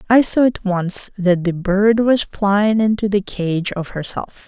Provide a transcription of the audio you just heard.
I saw at once that the bird was flying into the cage of herself.